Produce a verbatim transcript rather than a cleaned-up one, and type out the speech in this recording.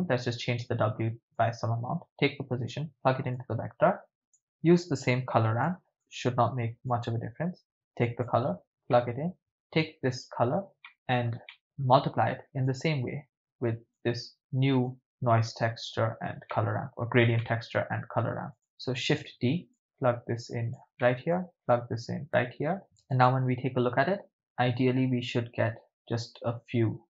Let's just change the W by some amount, take the position, plug it into the vector, use the same color ramp, should not make much of a difference. Take the color, plug it in, take this color and multiply it in the same way with this new noise texture and color ramp, or gradient texture and color ramp. So shift D, plug this in right here, plug this in right here. And now when we take a look at it, ideally we should get just a few